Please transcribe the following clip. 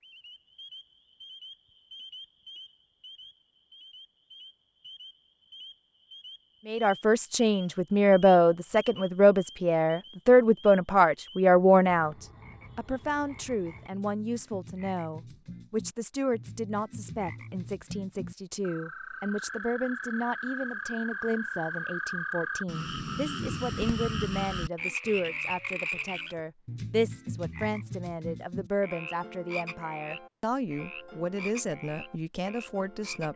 Made our first change with Mirabeau, the second with Robespierre, the third with Bonaparte, we are worn out. A profound truth, and one useful to know, which the Stuarts did not suspect in 1662, and which the Bourbons did not even obtain a glimpse of in 1814. This is what England demanded of the Stuarts after the Protector. This is what France demanded of the Bourbons after the Empire. Tell you what it is, Edna, you can't afford to snub